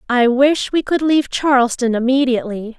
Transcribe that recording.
I wish we could leave Charleston immediately.